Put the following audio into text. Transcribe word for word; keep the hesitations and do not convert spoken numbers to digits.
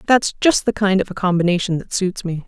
That's just the kind of a combination that suits me.